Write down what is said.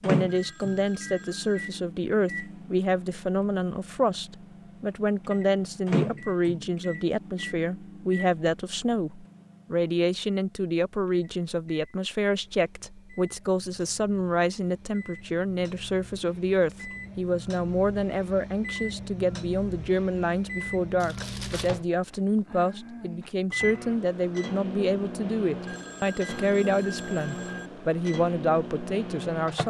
When it is condensed at the surface of the Earth, we have the phenomenon of frost, but when condensed in the upper regions of the atmosphere, we have that of snow. Radiation into the upper regions of the atmosphere is checked, which causes a sudden rise in the temperature near the surface of the Earth. He was now more than ever anxious to get beyond the German lines before dark, but as the afternoon passed, it became certain that they would not be able to do it. He might have carried out his plan, but he wanted our potatoes and our